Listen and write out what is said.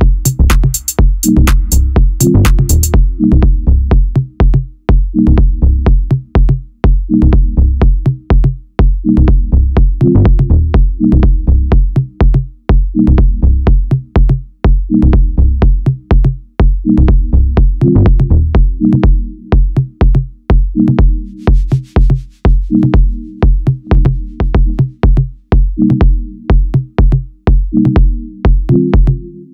(no speech)